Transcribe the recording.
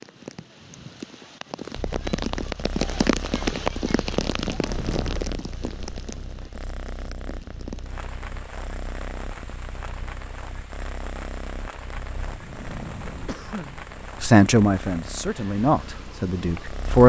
Sancho, my friend, certainly not, said the Duke, for